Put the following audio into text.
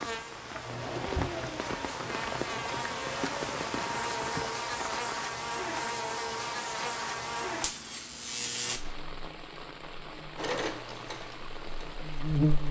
(no speech)